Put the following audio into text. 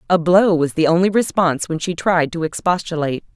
A blow was the only response when she tried to expostulate.